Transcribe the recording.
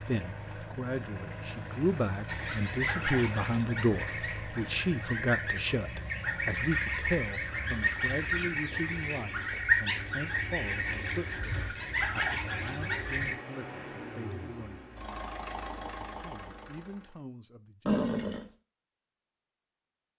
Then, gradually, she grew back and disappeared behind the door, which she forgot to shut, as we could tell from the gradually receding light and the faint fall of her footsteps after the last dim flicker faded away. The calm, even tones of the